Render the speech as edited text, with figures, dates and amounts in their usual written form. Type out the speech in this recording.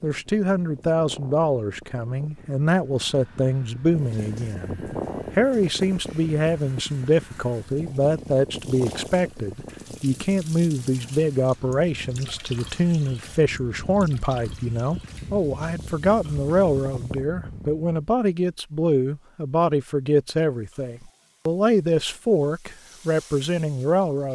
There's $200,000 coming, and that will set things booming again. Harry seems to be having some difficulty, but that's to be expected. You can't move these big operations to the tune of Fisher's hornpipe, you know. Oh, I had forgotten the railroad, dear, but when a body gets blue, a body forgets everything. We'll lay this fork, representing the railroad,